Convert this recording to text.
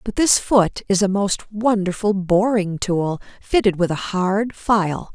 But this foot is a most wonderful boring tool fitted with a hard file.